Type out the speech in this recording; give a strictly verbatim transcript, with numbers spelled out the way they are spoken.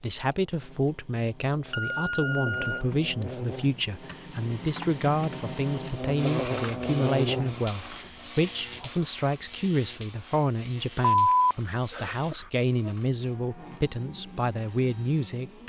This habit of thought may account for the utter want of provision for the future, and the disregard for things pertaining to the accumulation of wealth, which often strikes curiously the foreigner in Japan, from house to house gaining a miserable pittance by their weird music,